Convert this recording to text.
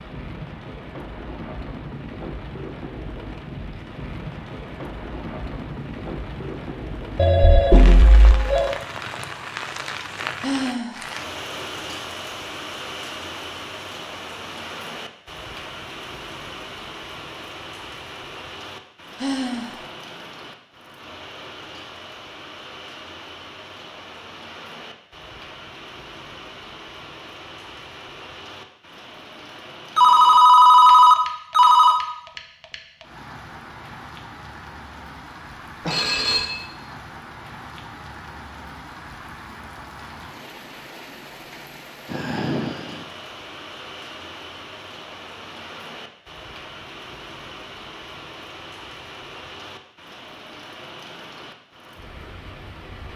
(no speech)